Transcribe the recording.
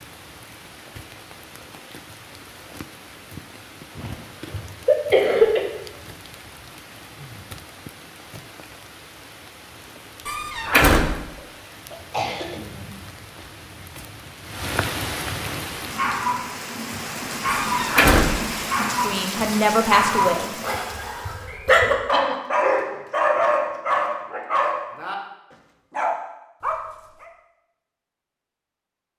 Had never passed away.